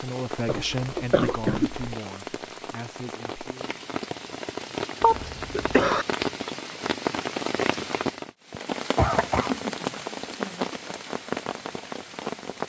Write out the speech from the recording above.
no affection, and are gone to more acid and pure.